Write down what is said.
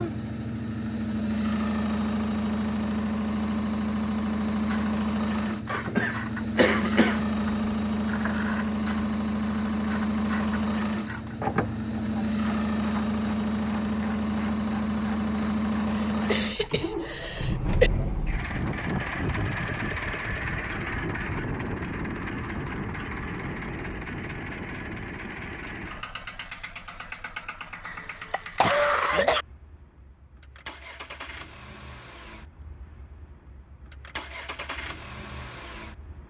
(no speech)